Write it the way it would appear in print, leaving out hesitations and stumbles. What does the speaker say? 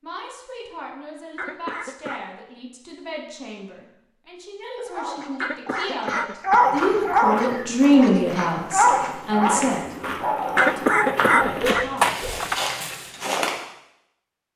My sweetheart knows there's a back stair that leads to the bedchamber, and she knows where she can get the key out of it. Then he called it Dreamy House, and said,